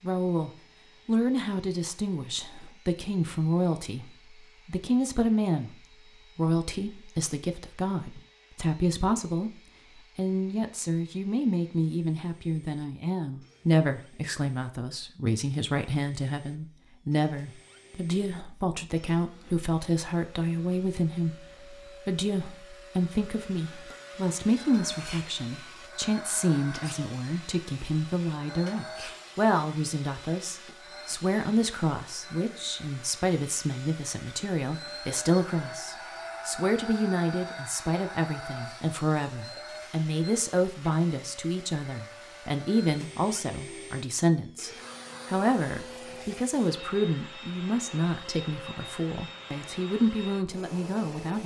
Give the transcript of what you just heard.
Raoul, learn how to distinguish the king from royalty. The king is but a man. Royalty is the gift of God. It's happy as possible. And yet, sir, you may make me even happier than I am. Never, exclaimed Athos, raising his right hand to heaven. Never. Adieu, faltered the count, who felt his heart die away within him. Adieu, and think of me. Whilst making this reflection, chance seemed, as it were, to give him the lie direct. Well, resumed Athos, swear on this cross, which, in spite of its magnificent material, is still a cross. Swear to be united in spite of everything, and forever. And may this oath bind us to each other, and even, also, our descendants. However, because I was prudent, you must not take me for a fool. He wouldn't be willing to let me go without him.